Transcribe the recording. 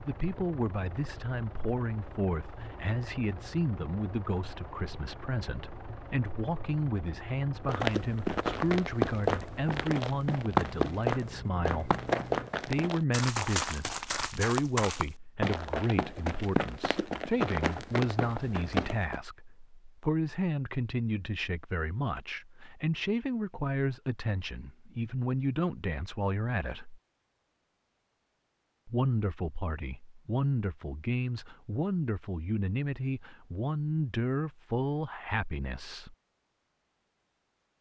The people were by this time pouring forth, as he had seen them with the Ghost of Christmas Present, and walking with his hands behind him, Scrooge regarded everyone with a delighted smile. They were men of business, very wealthy, and of great importance. Shaving was not an easy task, for his hand continued to shake very much, and shaving requires attention, even when you don't dance while you're at it. Wonderful party, wonderful games, wonderful unanimity, wonderful happiness.